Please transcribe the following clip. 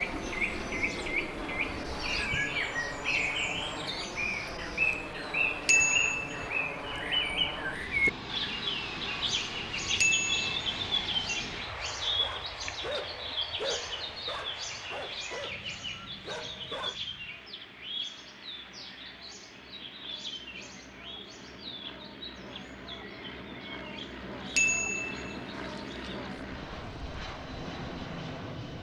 (no speech)